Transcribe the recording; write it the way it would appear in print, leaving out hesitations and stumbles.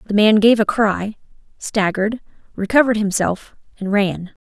The man gave a cry, staggered, recovered himself, and ran.